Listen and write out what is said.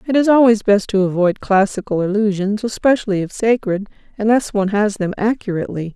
It is always best to avoid classical illusions, especially if sacred, unless one has them accurately.